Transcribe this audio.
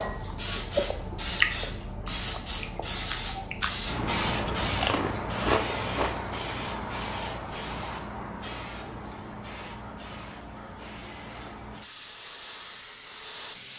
(no speech)